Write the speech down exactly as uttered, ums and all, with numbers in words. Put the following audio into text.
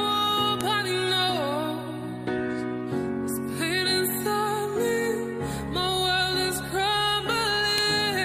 (no speech)